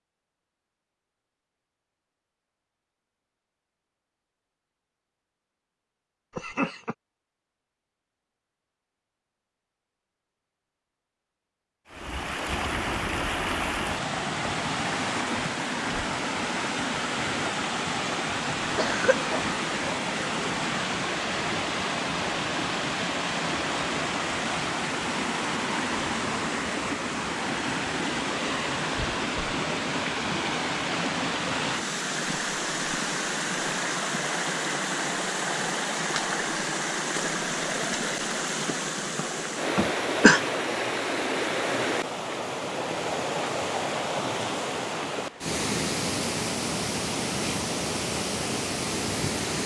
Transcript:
(no speech)